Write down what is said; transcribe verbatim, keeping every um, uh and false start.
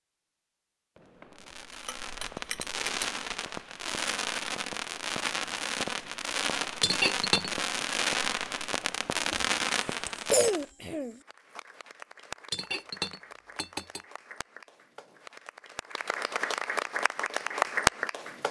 (no speech)